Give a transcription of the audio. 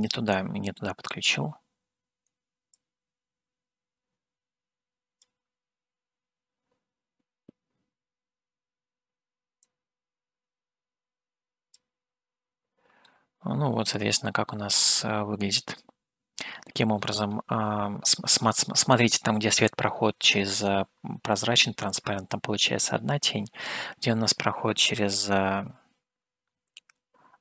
Не туда подключил. Ну вот, соответственно, как у нас выглядит. Таким образом, смотрите, там, где свет проходит через прозрачный транспарент, там получается одна тень, где у нас проходит через